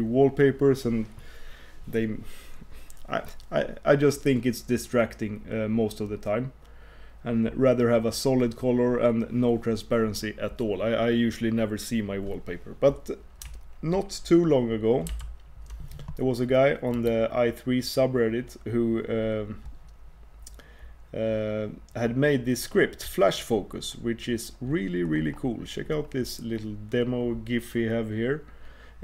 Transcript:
wallpapers, and I just think it's distracting most of the time, and rather have a solid color and no transparency at all. I usually never see my wallpaper, but not too long ago there was a guy on the i3 subreddit who had made this script, Flash Focus, which is really cool. Check out this little demo GIF we have here.